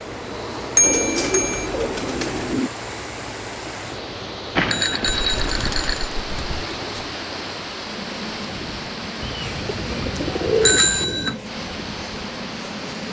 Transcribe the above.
(no speech)